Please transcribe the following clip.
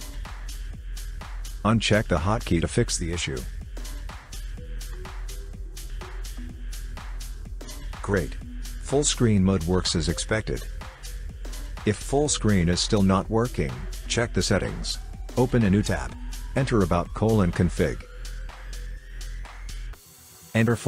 Uncheck the hotkey to fix the issue. Great! Full screen mode works as expected. If full screen is still not working, check the settings. Open a new tab. Enter about:config. Enter